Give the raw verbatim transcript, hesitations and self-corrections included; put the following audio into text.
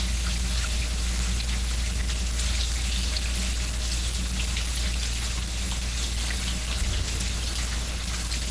(no speech)